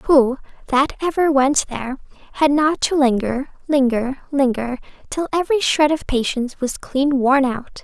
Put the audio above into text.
who, that ever went there, had not to linger, till every shred of patience was clean worn out,